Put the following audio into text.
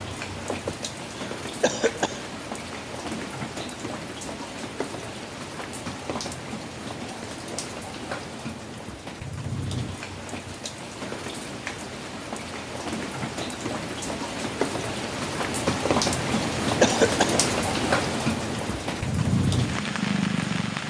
(no speech)